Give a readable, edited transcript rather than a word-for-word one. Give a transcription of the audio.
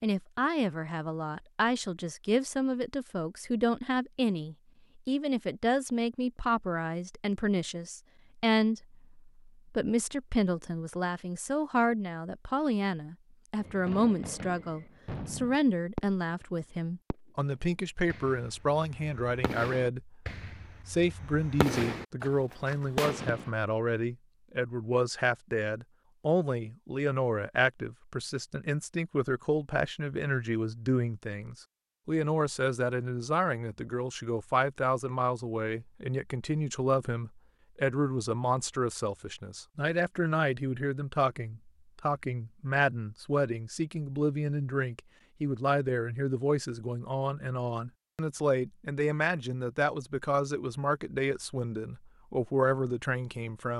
And if I ever have a lot, I shall just give some of it to folks who don't have any, even if it does make me pauperized and pernicious, and—" But Mr. Pendleton was laughing so hard now that Pollyanna, after a moment's struggle, surrendered and laughed with him. On the pinkish paper in a sprawling handwriting I read, "Safe Brindisi." The girl plainly was half mad already. Edward was half dead. Only Leonora, active, persistent, instinct with her cold passion of energy, was doing things. Leonora says that in desiring that the girl should go 5,000 miles away and yet continue to love him, Edward was a monster of selfishness. Night after night he would hear them talking, maddened, sweating, seeking oblivion and drink. He would lie there and hear the voices going on and on. And it's late, and they imagined that that was because it was market day at Swindon, or wherever the train came from.